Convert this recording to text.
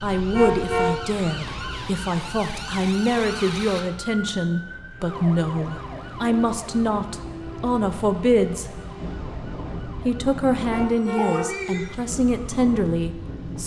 I would if I dared, if I thought I merited your attention, but no, I must not. Honor forbids. He took her hand in his, and pressing it tenderly,